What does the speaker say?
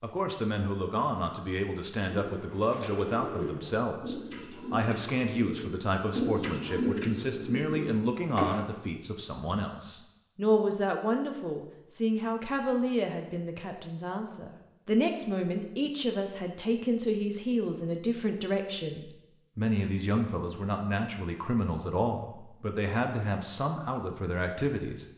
Of course, the men who look on ought to be able to stand up with the gloves or without them themselves. I have scant use for the type of sportsmanship which consists merely in looking on at the feats of someone else." Nor was that wonderful, seeing how cavalier had been the captain's answer. The next moment each of us had taken to his heels in a different direction. Many of these young fellows were not naturally criminals at all, but they had to have some outlet for their activities,